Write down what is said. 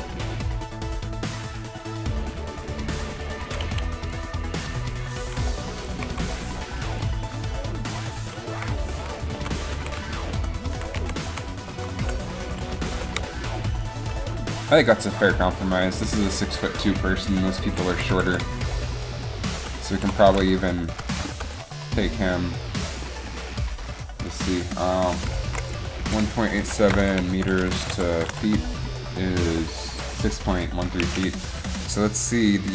I think that's a fair compromise. This is a 6'2" person, most people are shorter. So we can probably even take him. Let's see, 1.87 meters to feet is 6.13 feet. So let's see,